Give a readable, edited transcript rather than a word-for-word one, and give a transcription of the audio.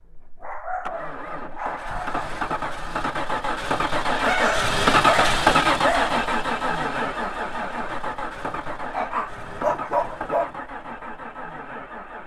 (no speech)